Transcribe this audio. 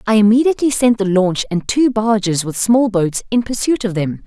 I immediately sent the launch and 2 barges with small boats in pursuit of them.